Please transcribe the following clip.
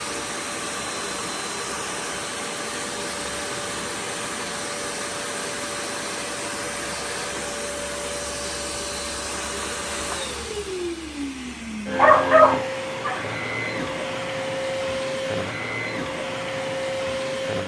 (no speech)